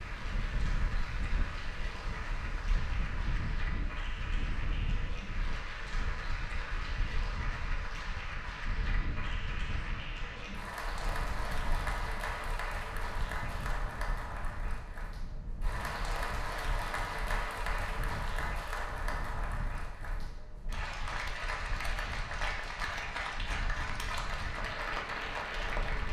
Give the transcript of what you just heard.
(no speech)